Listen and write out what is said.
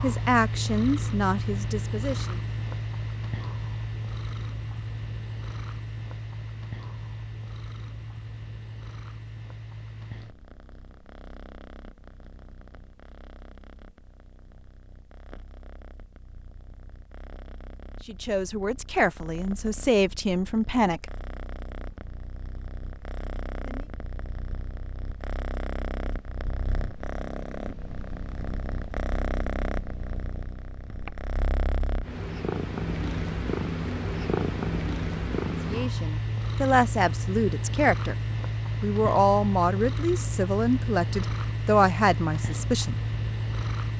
his actions, not his disposition. She chose her words carefully and so saved him from panic. The less absolute its character. We were all moderately civil and collected, though I had my suspicion.